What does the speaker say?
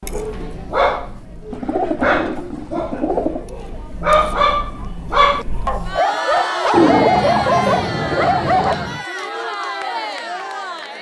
(no speech)